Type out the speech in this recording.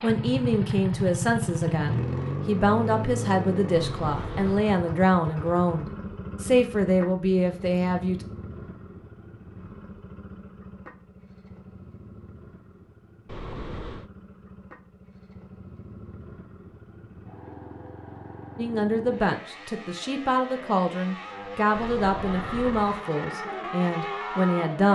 When evening came to his senses again, he bound up his head with the dishcloth and lay on the ground and groaned. Safer they will be if they have you under the bench, took the sheep out of the cauldron, gobbled it up in a few mouthfuls, and, when he had done,